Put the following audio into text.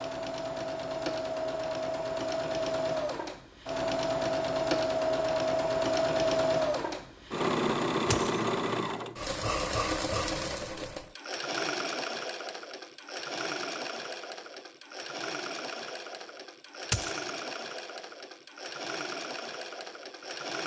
(no speech)